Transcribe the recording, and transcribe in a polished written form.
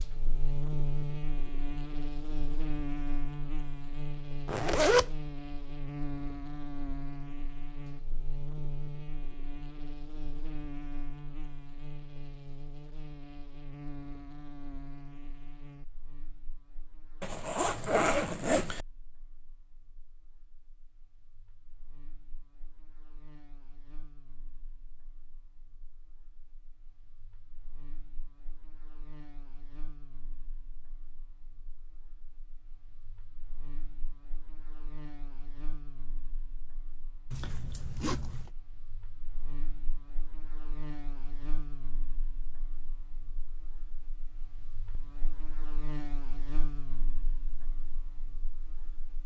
(no speech)